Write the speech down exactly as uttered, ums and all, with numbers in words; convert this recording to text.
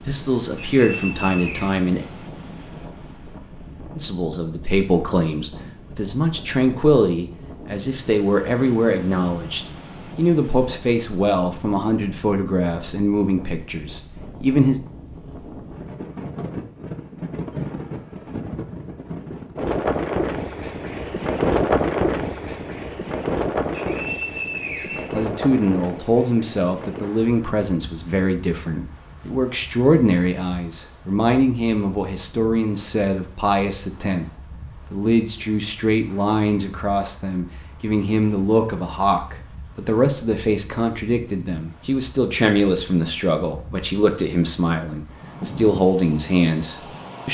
Epistles appeared from time to time in principles of the papal claims with as much tranquility as if they were everywhere acknowledged. He knew the Pope's face well from a hundred photographs and moving pictures. Even his platitudinal told himself that the living presence was very different. They were extraordinary eyes, reminding him of what historians said of Pius the tenth. The lids drew straight lines across them, giving him the look of a hawk. But the rest of the face contradicted them. He was still tremulous from the struggle, but she looked at him smiling, still holding his hands.